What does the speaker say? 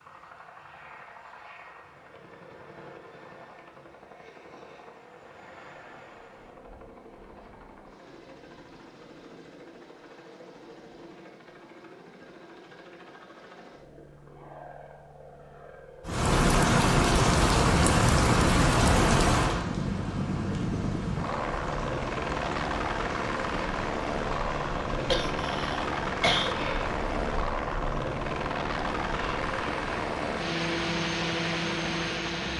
(no speech)